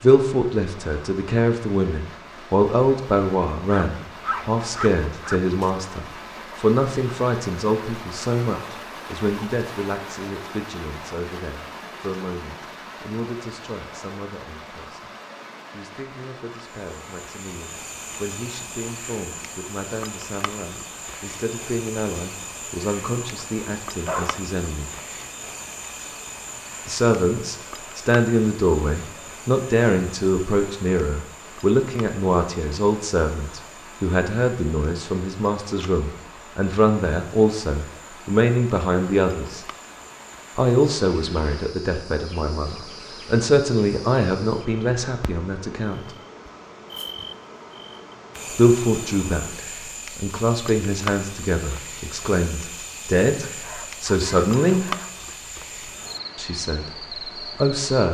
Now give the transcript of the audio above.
Villefort left her to the care of the women, while old Balois ran, half scared, to his master. For nothing frightens old people so much as when death relaxes its vigilance over them for a moment in order to strike some other old person. He was thinking of the despair of Maximilian when he should be informed that Madame de Saint-Méran, instead of being an ally, was unconsciously acting as his enemy. The servants, standing in the doorway, not daring to approach nearer, were looking at Noirtier's old servant, who had heard the noise from his master's room, and run there also, remaining behind the others. I also was married at the deathbed of my mother, and certainly I have not been less happy on that account. Villefort drew back, and clasping his hands together, exclaimed, "Dead? So suddenly?" She said, "Oh, sir,